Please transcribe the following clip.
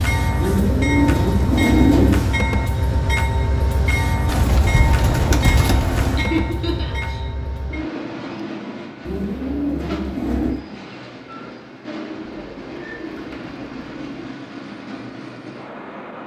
(no speech)